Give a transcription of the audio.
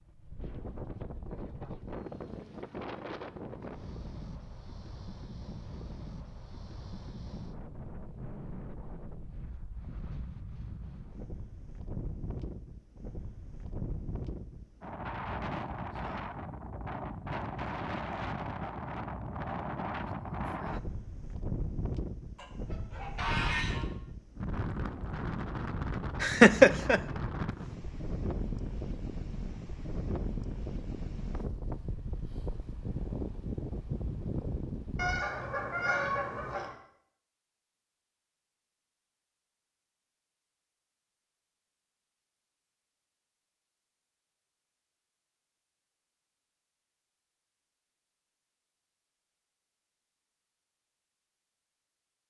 (no speech)